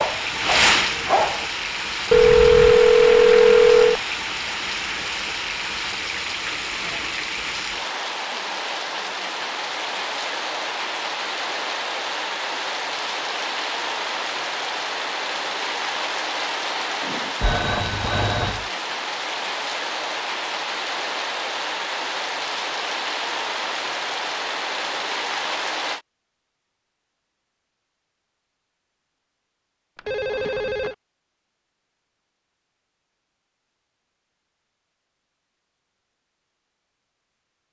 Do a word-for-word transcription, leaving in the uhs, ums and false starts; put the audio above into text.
(no speech)